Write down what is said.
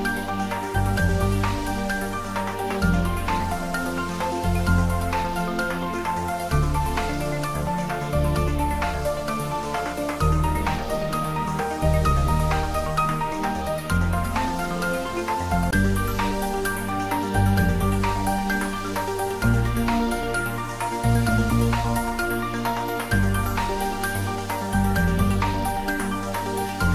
(no speech)